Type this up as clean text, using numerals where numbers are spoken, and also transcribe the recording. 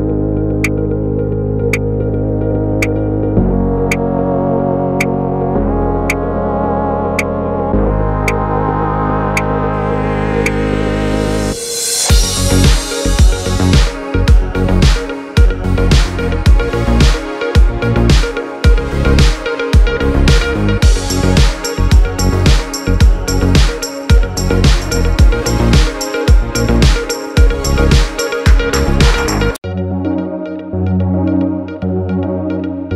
(no speech)